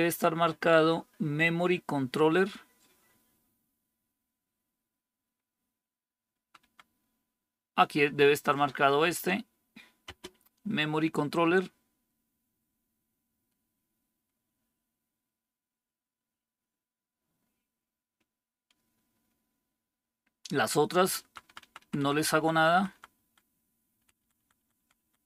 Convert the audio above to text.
debe estar marcado Memory Controller. Aquí debe estar marcado este Memory Controller. Las otras no les hago nada.